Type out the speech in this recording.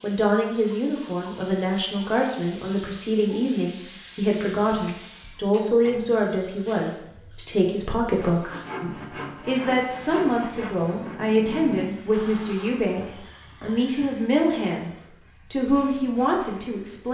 when donning his uniform of a National Guardsman on the preceding evening, he had forgotten, dolefully absorbed as he was, to take his pocketbook. Is that some months ago I attended, with Mr. Eubank, a meeting of mill hands, to whom he wanted to explain